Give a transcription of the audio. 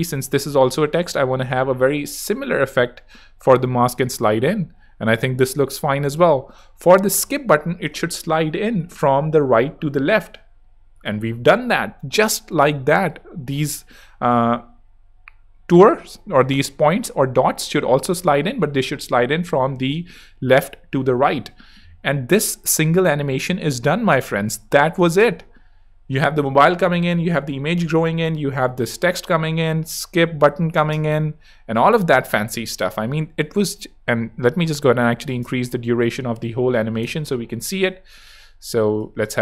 Since this is also a text, I want to have a very similar effect for the mask and slide in. And I think this looks fine as well. For the skip button, it should slide in from the right to the left. And we've done that just like that. These tours or these points or dots should also slide in, but they should slide in from the left to the right. And this single animation is done, my friends. That was it. You have the mobile coming in, you have the image growing in, you have this text coming in, skip button coming in, and all of that fancy stuff. I mean, it was, and let me just go ahead and actually increase the duration of the whole animation so we can see it. So let's have